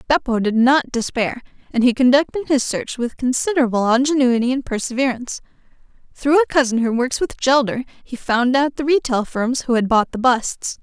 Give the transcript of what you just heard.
Beppo did not despair, and he conducted his search with considerable ingenuity and perseverance. Through a cousin who works with Gelder, he found out the retail firms who had bought the busts.